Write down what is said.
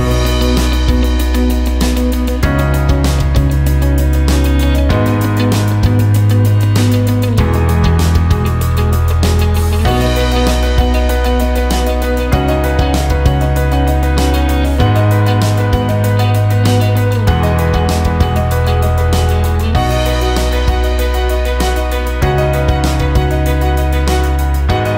(no speech)